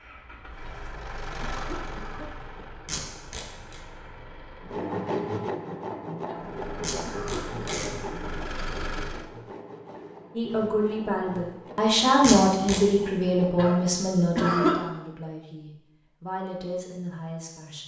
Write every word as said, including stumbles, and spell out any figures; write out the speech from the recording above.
He a goodly parable. I shall not easily prevail upon Miss Milner to wait, Anne, replied he, while it is in the highest fashion.